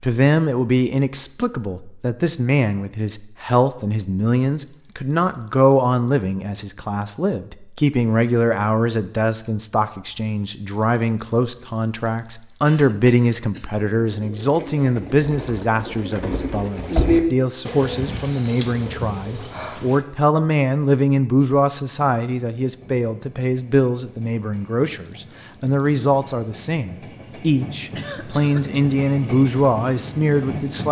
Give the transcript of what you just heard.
To them, it will be inexplicable that this man with his health and his millions could not go on living as his class lived, keeping regular hours at desk and stock exchange, driving close contracts, underbidding his competitors, and exulting in the business disasters of his fellows, steal horses from the neighboring tribe, or tell a man living in bourgeois society that he has failed to pay his bills at the neighboring grocer's, and the results are the same. Each, Plains Indian and bourgeois, is smeared with the